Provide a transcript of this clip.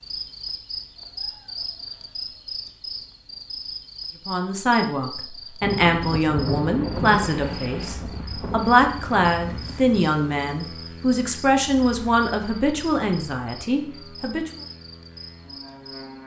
Upon the sidewalk, an ample young woman, placid of face, a black-clad, thin young man, whose expression was one of habitual anxiety,